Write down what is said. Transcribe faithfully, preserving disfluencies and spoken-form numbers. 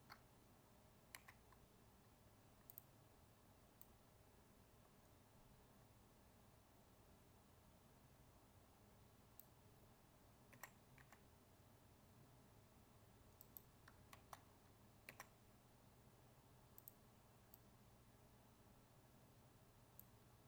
(no speech)